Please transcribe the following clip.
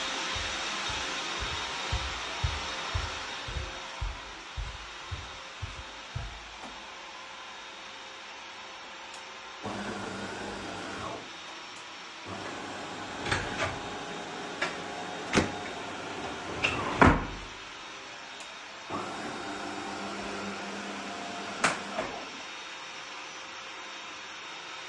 (no speech)